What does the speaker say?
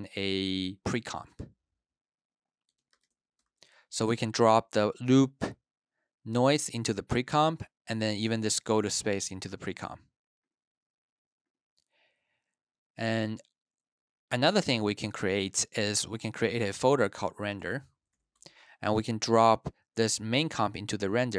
a pre-comp. So we can drop the loop noise into the pre-comp and then even just go to space into the pre-comp. And another thing we can create is we can create a folder called render, and we can drop this main comp into the render